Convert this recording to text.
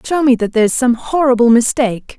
Tell me that there's some horrible mistake.